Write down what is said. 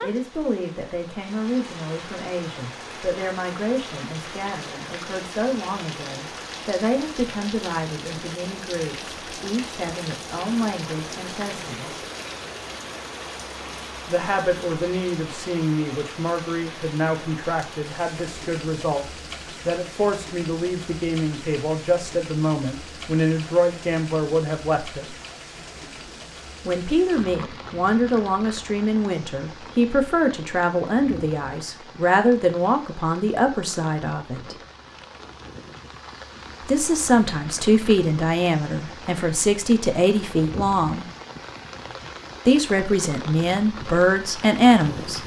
It is believed that they came originally from Asia, but their migration and scattering occurred so long ago that they have become divided into many groups, each having its own language and customs. The habit or the need of seeing me which Marguerite had now contracted had this good result, that it forced me to leave the gaming table just at the moment when an adroit gambler would have left it. When Peter Mink wandered along a stream in winter, he preferred to travel under the ice rather than walk upon the upper side of it. This is sometimes 2 feet in diameter and from 60 to 80 feet long. These represent men, birds, and animals,